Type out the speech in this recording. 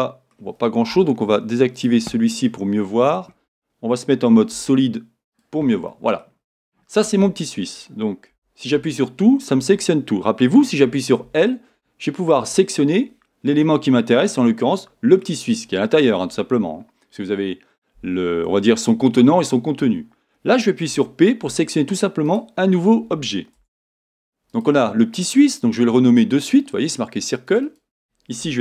On voit pas grand chose, donc on va désactiver celui-ci pour mieux voir. On va se mettre en mode solide pour mieux voir. Voilà. Ça, c'est mon petit Suisse. Donc, si j'appuie sur tout, ça me sectionne tout. Rappelez-vous, si j'appuie sur L, je vais pouvoir sectionner l'élément qui m'intéresse, en l'occurrence, le petit Suisse, qui est à l'intérieur, hein, tout simplement. Si vous avez, on va dire, son contenant et son contenu. Là, je vais appuyer sur P pour sélectionner tout simplement un nouveau objet. Donc, on a le petit Suisse, donc je vais le renommer de suite. Vous voyez, c'est marqué Circle. Ici, je vais